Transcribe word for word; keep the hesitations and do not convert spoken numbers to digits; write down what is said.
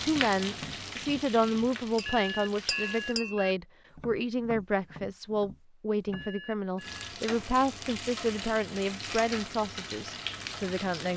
Two men, seated on the movable plank on which the victim is laid, were eating their breakfasts while waiting for the criminal. The repast consisted apparently of bread and sausages, said the Count